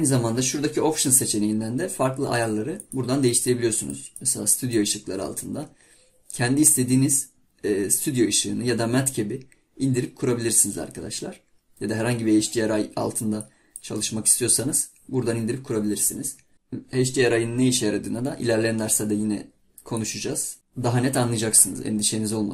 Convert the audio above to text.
Aynı zamanda şuradaki Option seçeneğinden de farklı ayarları buradan değiştirebiliyorsunuz. Mesela stüdyo ışıkları altında kendi istediğiniz stüdyo ışığını ya da Madcap'i indirip kurabilirsiniz arkadaşlar. Ya da herhangi bir HDRI altında çalışmak istiyorsanız buradan indirip kurabilirsiniz. HDRI'nin ne işe yaradığına da ilerleyen derslerde yine konuşacağız. Daha net anlayacaksınız, endişeniz olmasın.